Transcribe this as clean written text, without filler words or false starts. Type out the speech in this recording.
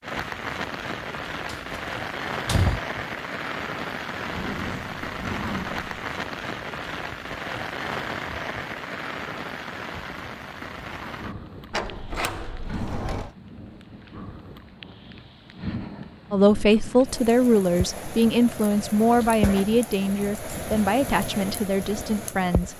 Although faithful to their rulers, being influenced more by immediate danger than by attachment to their distant friends,